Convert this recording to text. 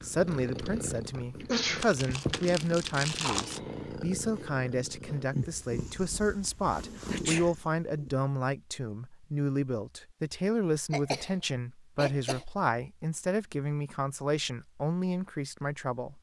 Suddenly the prince said to me, "Cousin, we have no time to lose. Be so kind as to conduct this lady to a certain spot where you will find a dome-like tomb, newly built." The tailor listened with attention, but his reply, instead of giving me consolation, only increased my trouble.